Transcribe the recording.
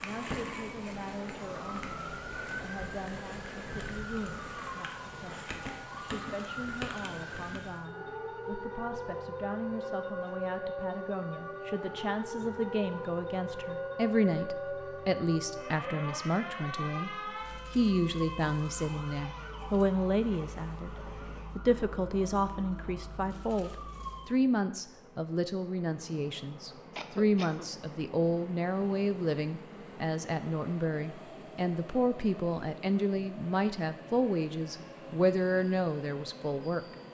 Now she had taken the matter into her own hands, and had done that which could be ruinous, not successful. She was venturing her all upon the vow, with the prospect of drowning herself on the way out to Patagonia, should the chances of the game go against her. Every night, at least after Miss March went away, he usually found me sitting there. But when a lady is added, the difficulty is often increased fivefold. 3 months of little renunciations, 3 months of the old narrow way of living as at Norton Bury, and the poor people at Enderley might have full wages whether or no there was full work.